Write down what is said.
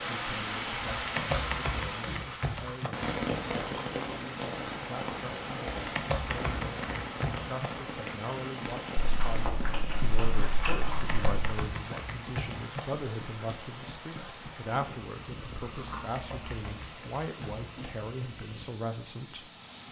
Brother had been left in the street, but afterward with the purpose of ascertaining why it was that Harry had been so reticent.